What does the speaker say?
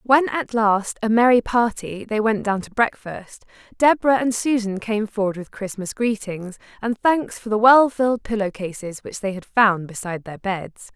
When at last, a merry party, they went down to breakfast, Deborah and Susan came forward with Christmas greetings and thanks for the well-filled pillowcases which they had found beside their beds.